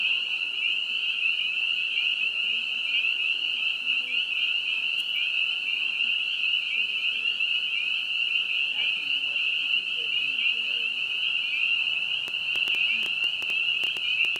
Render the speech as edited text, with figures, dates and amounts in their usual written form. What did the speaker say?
(no speech)